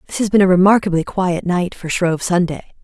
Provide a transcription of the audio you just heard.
This has been a remarkably quiet night for Shrove Sunday.